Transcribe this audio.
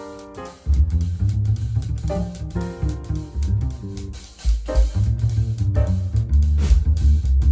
(no speech)